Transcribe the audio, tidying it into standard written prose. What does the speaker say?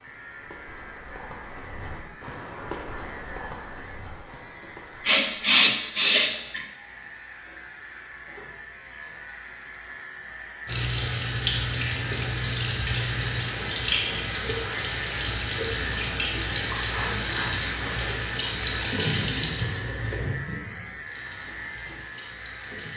(no speech)